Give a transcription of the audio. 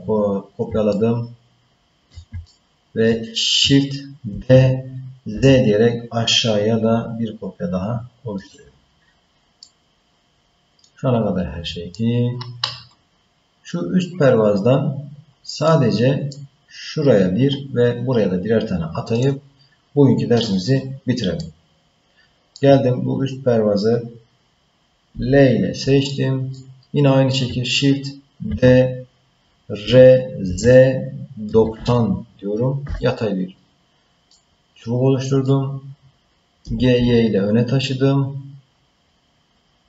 kopyaladım ve Shift D Z diyerek aşağıya da bir kopya daha oluşturuyorum. Şu ana kadar her şey iyi. Şu üst pervazdan sadece şuraya bir ve buraya da birer tane atayıp bugünkü dersimizi bitirelim. Geldim, bu üst pervazı L ile seçtim. Yine aynı şekilde Shift D R Z 90 diyorum. Yatay bir çubuk oluşturdum. G Y ile öne taşıdım.